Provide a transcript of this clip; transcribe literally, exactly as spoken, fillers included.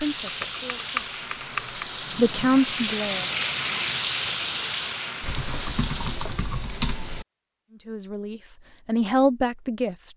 The Count's glare. To his relief, and he held back the gift.